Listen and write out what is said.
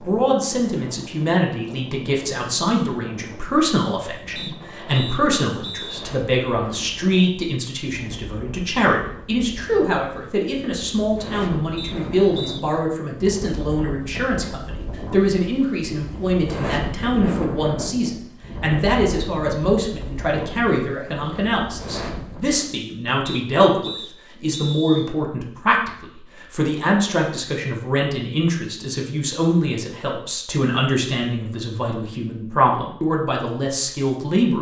Broad sentiments of humanity lead to gifts outside the range of personal affection and personal interest, to the beggar on the street, to institutions devoted to charity. It is true, however, that if in a small town the money to rebuild is borrowed from a distant loan or insurance company, there is an increase in employment in that town for one season. And that is as far as most men try to carry their economic analysis. This theme, now to be dealt with, is the more important practically, for the abstract discussion of rent and interest is of use only as it helps to an understanding of this vital human problem, ignored by the less skilled laborer